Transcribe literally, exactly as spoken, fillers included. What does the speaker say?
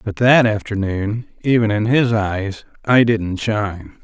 But that afternoon, even in his eyes, I didn't shine.